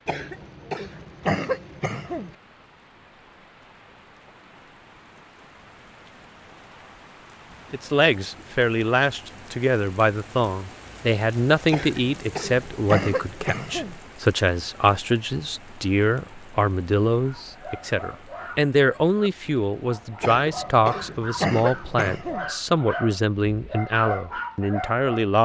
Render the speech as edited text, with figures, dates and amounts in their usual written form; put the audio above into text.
Its legs fairly lashed together by the thong. They had nothing to eat except what they could catch, such as ostriches, deer, armadillos, etc. And their only fuel was the dry stalks of a small plant, somewhat resembling an aloe, and entirely lost